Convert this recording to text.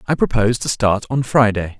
I propose to start on Friday.